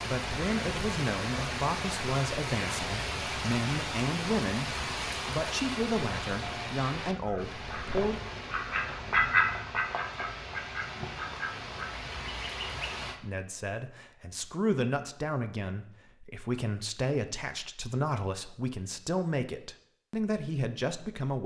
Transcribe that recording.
But when it was known that Bacchus was advancing, men and women, but chiefly the latter, young and old, poured Ned said, and screw the nuts down again. If we can stay attached to the Nautilus, we can still make it. Something that he had just become aware